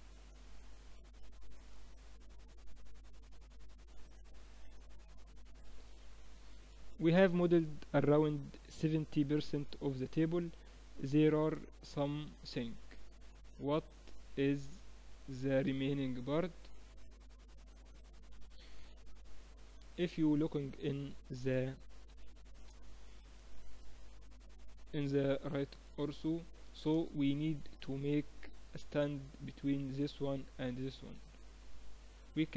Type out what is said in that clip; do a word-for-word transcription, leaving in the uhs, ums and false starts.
We have modeled around seventy percent of the table. There are something. What is the remaining part? If you looking in the in the right also, so we need to make a stand between this one and this one. We can